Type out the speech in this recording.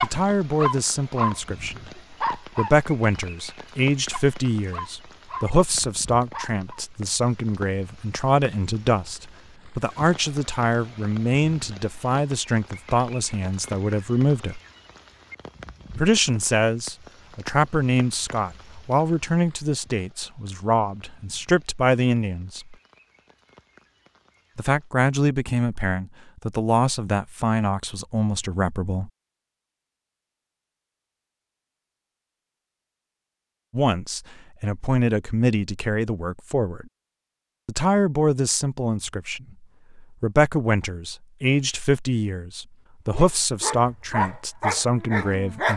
The tire bore this simple inscription: Rebecca Winters, aged 50 years. The hoofs of stock tramped the sunken grave and trod it into dust, but the arch of the tire remained to defy the strength of thoughtless hands that would have removed it. Tradition says a trapper named Scott, while returning to the States, was robbed and stripped by the Indians. The fact gradually became apparent that the loss of that fine ox was almost irreparable. Once, and appointed a committee to carry the work forward. The tire bore this simple inscription: Rebecca Winters, aged 50 years. The hoofs of stock tramped the sunken grave and